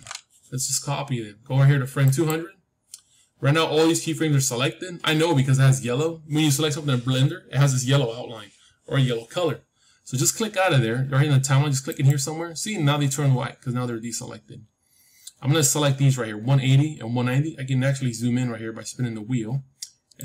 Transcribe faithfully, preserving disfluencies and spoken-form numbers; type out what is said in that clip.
Let's just copy it. Go over here to frame two hundred. Right now, all these keyframes are selected. I know because it has yellow. When you select something in Blender, it has this yellow outline or a yellow color. So just click out of there. Right in the timeline, just click in here somewhere. See, now they turn white because now they're deselected. I'm going to select these right here, one eighty and one ninety. I can actually zoom in right here by spinning the wheel.